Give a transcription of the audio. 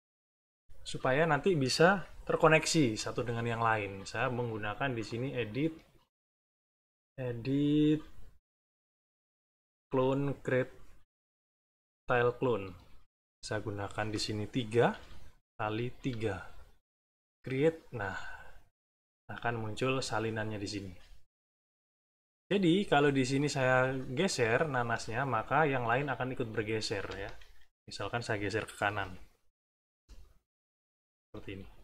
supaya nanti bisa terkoneksi satu dengan yang lain. Saya menggunakan di sini edit clone create tile clone. Saya gunakan di sini 3 kali 3 create. Nah, akan muncul salinannya di sini. Jadi kalau di sini saya geser nanasnya, maka yang lain akan ikut bergeser ya. Misalkan saya geser ke kanan seperti ini.